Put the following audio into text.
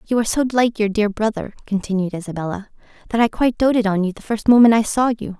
"You are so like your dear brother," continued Isabella, "that I quite doted on you the first moment I saw you.